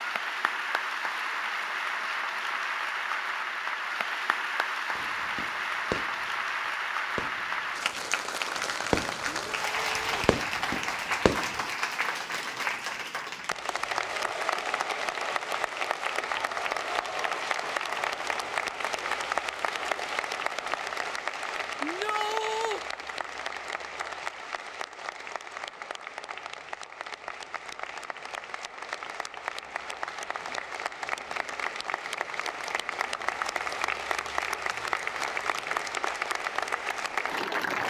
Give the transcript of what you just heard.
(no speech)